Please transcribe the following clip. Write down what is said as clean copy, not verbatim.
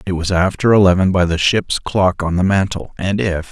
It was after 11 by the ship's clock on the mantel, and if,